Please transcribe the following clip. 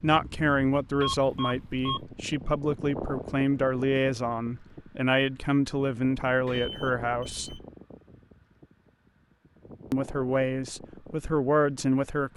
Not caring what the result might be, she publicly proclaimed our liaison, and I had come to live entirely at her house. With her ways, with her words, and with her